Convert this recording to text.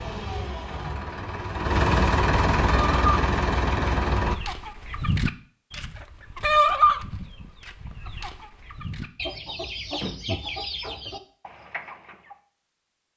(no speech)